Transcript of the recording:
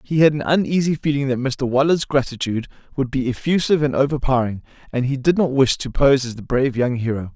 He had an uneasy feeling that Mr. Waller's gratitude would be effusive and overpowering, and he did not wish to pose as the brave young hero.